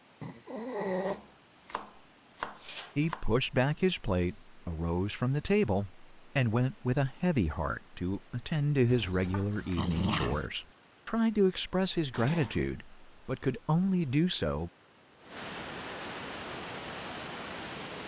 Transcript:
He pushed back his plate, arose from the table, and went with a heavy heart to attend to his regular evening chores. Tried to express his gratitude, but could only do so